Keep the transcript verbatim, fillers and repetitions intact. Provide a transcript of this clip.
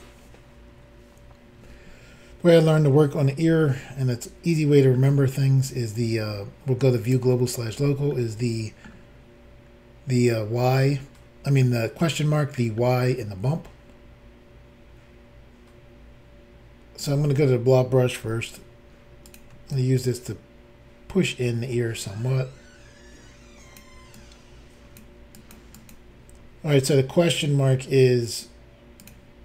The way I learned to work on the ear, and it's an easy way to remember things, is the, uh, we'll go to view global slash local, is the, the uh, Y, I mean the question mark, the Y, and the bump. So I'm going to go to the blob brush first. I'm going to use this to push in the ear somewhat. All right, so the question mark is